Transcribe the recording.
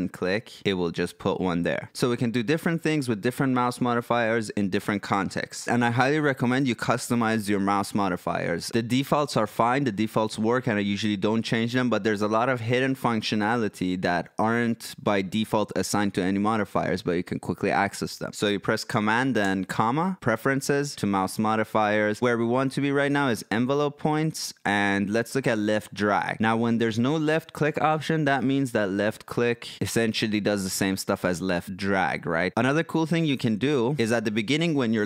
and click, it will just put one there. So we can do different things with different mouse modifiers in different contexts. And I highly recommend you customize your mouse modifiers. The defaults are fine, the defaults work, and I usually don't change them, but there's a lot of hidden functionality that aren't by default assigned to any modifiers, but you can quickly access them. So you press Command and comma, preferences to mouse modifiers. Where we want to be right now is envelope points, and let's look at left drag. Now when there's no left click option, that means that left click essentially does the same stuff as left drag, right? Another cool thing you can do is at the beginning when you're